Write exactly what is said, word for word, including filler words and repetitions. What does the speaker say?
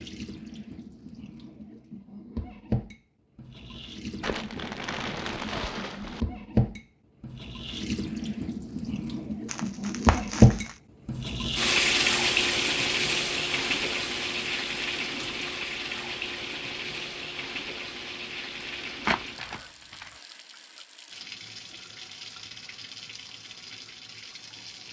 (no speech)